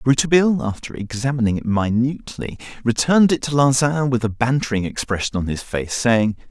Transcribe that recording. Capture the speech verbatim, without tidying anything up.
Rouletabille, after examining it minutely, returned it to Larsan with a bantering expression on his face, saying,